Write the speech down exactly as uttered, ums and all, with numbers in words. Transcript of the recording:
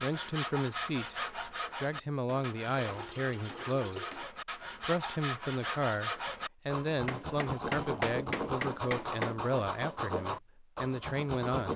wrenched him from his seat, dragged him along the aisle tearing his clothes, thrust him from the car, and then flung his carpet bag, overcoat, and umbrella after him, and the train went on.